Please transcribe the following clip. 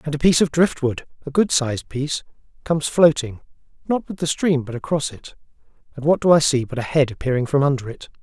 and a piece of driftwood, a good-sized piece, comes floating, not with the stream but across it. And what do I see but a head appearing from under it?